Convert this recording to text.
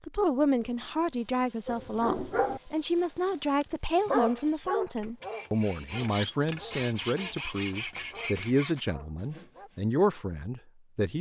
The poor woman can hardly drag herself along, and she must now drag the pail home from the fountain. Morning, my friend stands ready to prove that he is a gentleman, and your friend that he